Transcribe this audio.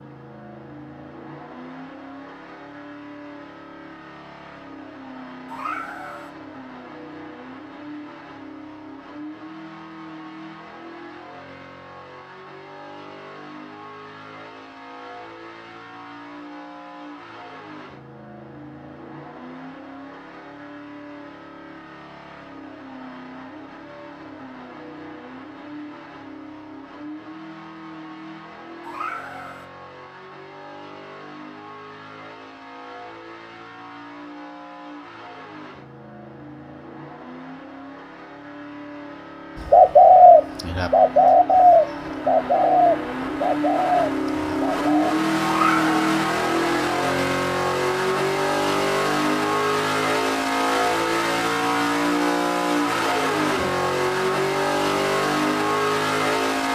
(no speech)